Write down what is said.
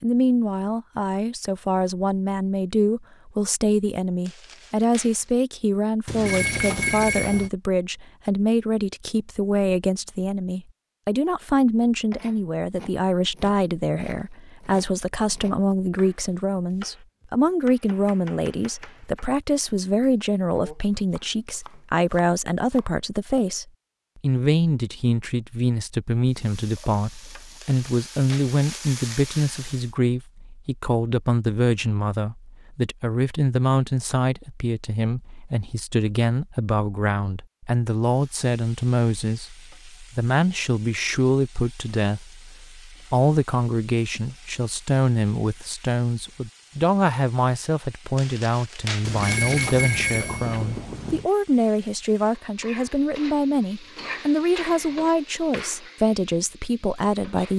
In the meanwhile, I, so far as one man may do, will stay the enemy." And as he spake, he ran forward toward the farther end of the bridge, and made ready to keep the way against the enemy. I do not find mentioned anywhere that the Irish dyed their hair, as was the custom among the Greeks and Romans. Among Greek and Roman ladies, the practice was very general of painting the cheeks, eyebrows, and other parts of the face. In vain did he entreat Venus to permit him to depart, and it was only when, in the bitterness of his grief, he called upon the Virgin Mother, that a rift in the mountainside appeared to him, and he stood again above ground. And the Lord said unto Moses, "The man shall be surely put to death. All the congregation shall stone him with stones, with dog I have myself had pointed out to me by an old Devonshire crone." The ordinary history of our country has been written by many, and the reader has a wide choice of advantages the people added by the